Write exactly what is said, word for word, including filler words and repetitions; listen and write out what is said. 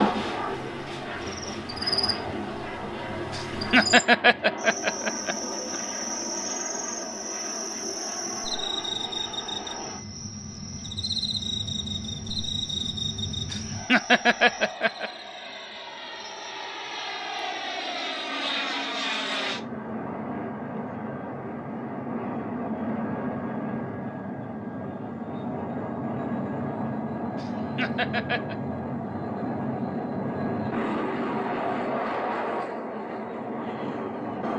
(no speech)